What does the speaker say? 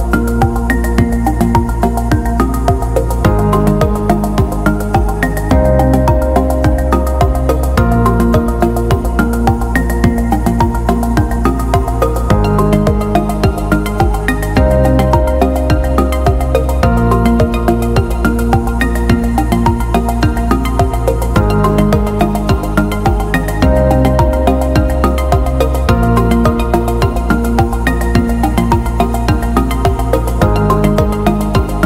(no speech)